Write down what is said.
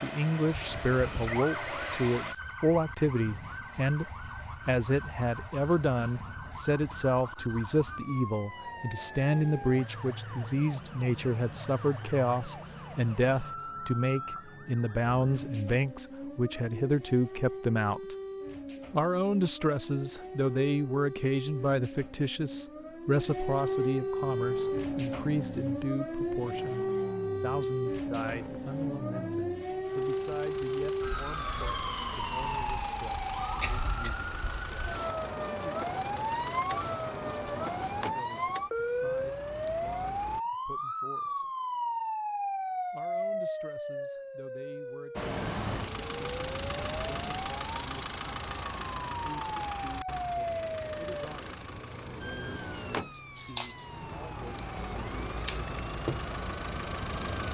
the English spirit awoke to its full activity and, as it had ever done, set itself to resist the evil and to stand in the breach which diseased nature had suffered chaos and death to make in the bounds and banks which had hitherto kept them out. Our own distresses, though they were occasioned by the fictitious reciprocity of commerce, increased in due proportion. Thousands died unlamented, but beside the yet warm corpse, the mourner was still. Decide laws put in force. Our own distresses, though they were